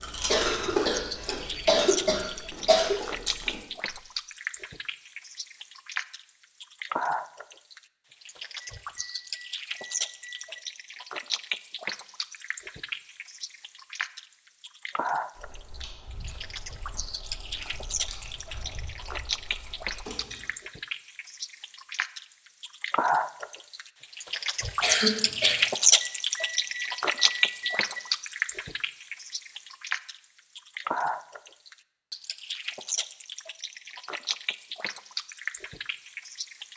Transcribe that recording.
(no speech)